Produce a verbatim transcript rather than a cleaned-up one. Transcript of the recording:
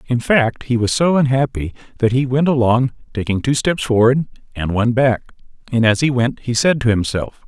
In fact, he was so unhappy that he went along, taking two steps forward and one back. And as he went, he said to himself,